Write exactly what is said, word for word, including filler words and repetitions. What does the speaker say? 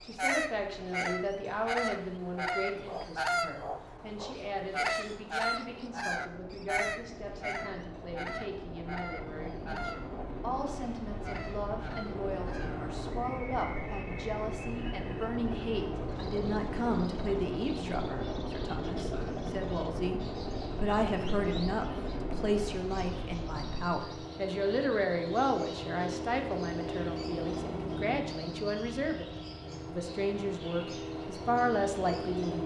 She said affectionately that the hour had been one of great interest to her, and she added that she would be glad to be consulted with regard to the steps they contemplated taking in my literary future. All sentiments of love and loyalty are swallowed up by jealousy and burning hate. I did not come to play the eavesdropper, Sir Thomas, said Wolsey, but I have heard enough to place your life in my power. As your literary well-wisher, I stifle my maternal feelings and congratulate you unreservedly. The stranger's work is far less likely to lead